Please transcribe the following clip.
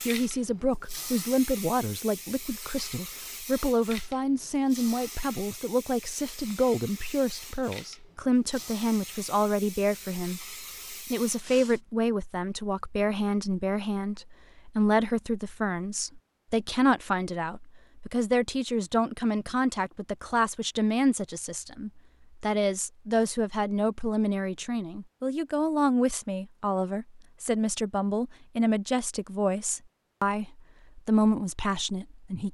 Here he sees a brook whose limpid waters, like liquid crystal, ripple over fine sands and white pebbles that look like sifted gold and purest pearls. Clem took the hand which was already bared for him. It was a favorite way with them to walk bare hand in bare hand, and led her through the ferns. They cannot find it out, because their teachers don't come in contact with the class which demands such a system. That is, those who have had no preliminary training. "Will you go along with me, Oliver?" said Mr. Bumble in a majestic voice. The moment was passionate, and he